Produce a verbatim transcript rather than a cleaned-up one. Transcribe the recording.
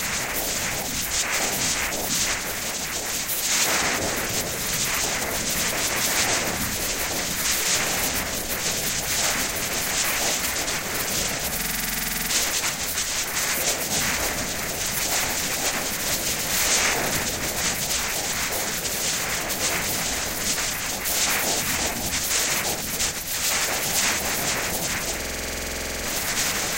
(no speech)